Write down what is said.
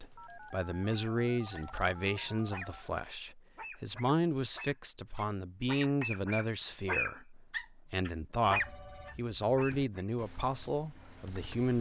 by the miseries and privations of the flesh. His mind was fixed upon the beings of another sphere, and in thought he was already the new apostle of the human